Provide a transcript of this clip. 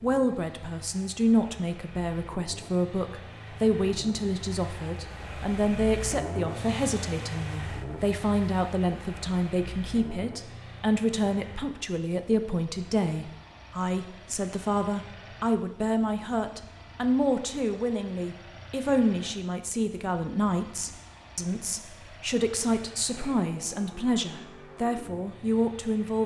Well-bred persons do not make a bare request for a book. They wait until it is offered, and then they accept the offer hesitatingly. They find out the length of time they can keep it, and return it punctually at the appointed day. "Aye," said the father, "I would bear my hurt, and more too willingly, if only she might see the gallant knights. Presents should excite surprise and pleasure. Therefore you ought to involve